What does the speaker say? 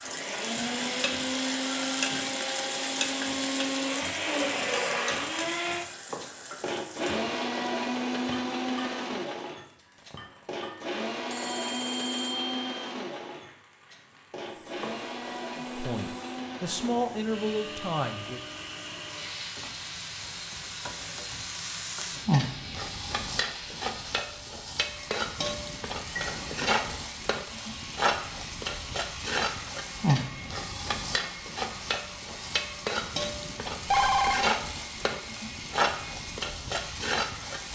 Point. A small interval of time.